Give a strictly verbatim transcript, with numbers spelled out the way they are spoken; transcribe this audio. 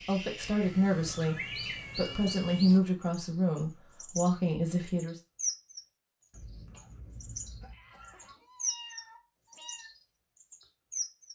Elphick started nervously, but presently he moved across the room, walking as if he had received